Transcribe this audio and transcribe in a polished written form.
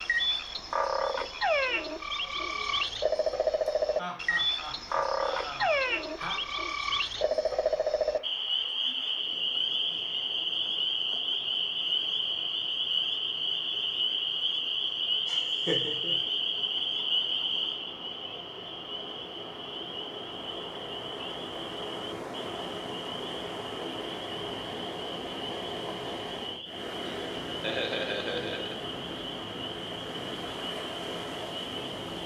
(no speech)